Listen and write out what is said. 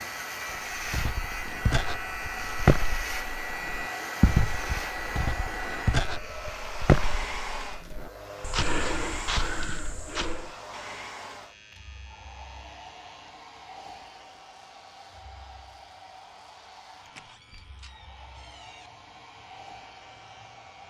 (no speech)